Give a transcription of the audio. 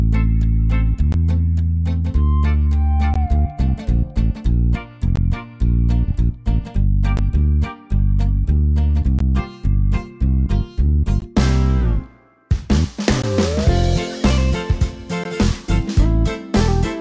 (no speech)